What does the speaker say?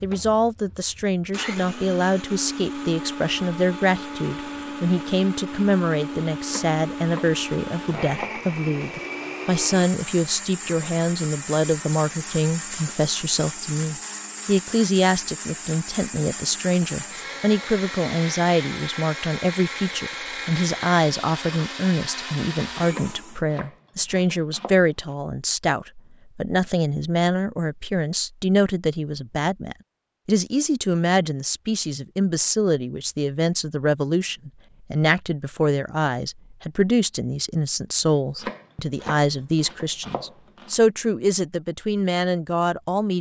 They resolved that the stranger should not be allowed to escape the expression of their gratitude when he came to commemorate the next sad anniversary of the death of Lude. "My son, if you have steeped your hands in the blood of the martyr king, confess yourself to me." The ecclesiastic looked intently at the stranger. Unequivocal anxiety was marked on every feature, and his eyes offered an earnest and even ardent prayer. The stranger was very tall and stout, but nothing in his manner or appearance denoted that he was a bad man. It is easy to imagine the species of imbecility which the events of the Revolution, enacted before their eyes, had produced in these innocent souls, to the eyes of these Christians. So true is it that between man and God all medium